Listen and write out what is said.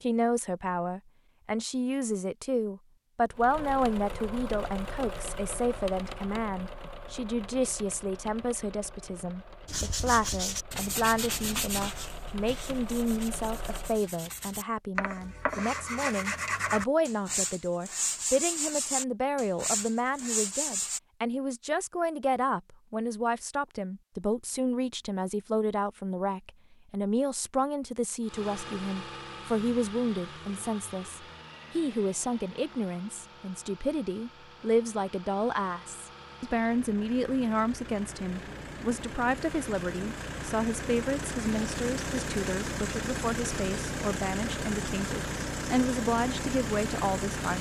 She knows her power, and she uses it too, but well knowing that to wheedle and coax is safer than to command, she judiciously tempers her despotism with flattery and blandishments enough to make him deem himself a favored and a happy man. The next morning, a boy knocked at the door, bidding him attend the burial of the man who was dead, and he was just going to get up when his wife stopped him. The boat soon reached him as he floated out from the wreck, and Emil sprung into the sea to rescue him, for he was wounded and senseless. He who is sunk in ignorance and stupidity lives like a dull ass. His barons immediately in arms against him, was deprived of his liberty, saw his favorites, his ministers, his tutors butchered before his face or banished and detainted, and was obliged to give way to all this violence.